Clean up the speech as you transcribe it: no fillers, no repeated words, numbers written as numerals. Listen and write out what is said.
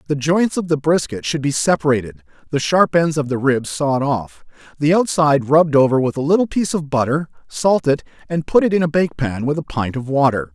The joints of the brisket should be separated, the sharp ends of the ribs sawed off, the outside rubbed over with a little piece of butter, salt it, and put it in a bake pan with a pint of water.